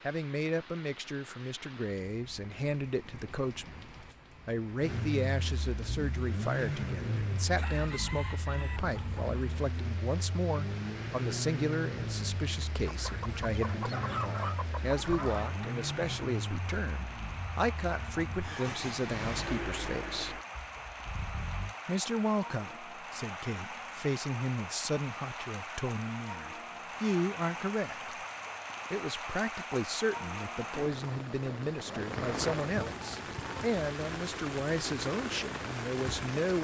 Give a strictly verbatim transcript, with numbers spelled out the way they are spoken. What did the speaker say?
Having made up a mixture for Mister Graves and handed it to the coachman, I raked the ashes of the surgery fire together and sat down to smoke a final pipe while I reflected once more on the singular and suspicious case in which I had become involved. As we walked, and especially as we turned, I caught frequent glimpses of the housekeeper's face. "Mister Walcott," said Kate, facing him with sudden hauteur of tone and manner, "you are correct." It was practically certain that the poison had been administered by someone else, and on Mister Weiss's own showing there was no